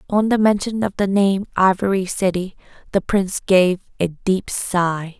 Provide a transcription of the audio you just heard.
On the mention of the name Ivory City, the prince gave a deep sigh.